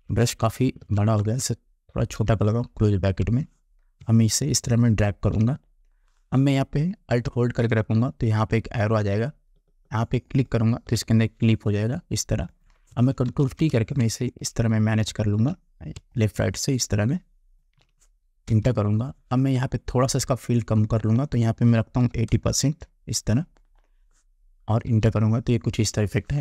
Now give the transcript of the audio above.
Brush काफ़ी बड़ा हो गया, इसे थोड़ा छोटा कर लगा क्लोज ब्रैकेट में। अब मैं इसे इस तरह में ड्रैग करूँगा। अब मैं यहाँ पे अल्ट होल्ड करके रखूँगा तो यहाँ पे एक एरो आ जाएगा, यहाँ पे क्लिक करूँगा तो इसके अंदर क्लिप हो जाएगा इस तरह। अब मैं कंट्रोल T करके मैं इसे इस तरह में मैनेज कर लूँगा, लेफ्ट राइट से इस तरह में इंटर करूँगा। अब मैं यहाँ पे थोड़ा सा इसका फील कम कर लूँगा तो यहाँ पे मैं रखता हूँ 80% इस तरह और इंटर करूँगा तो ये कुछ इस तरह इफेक्ट है।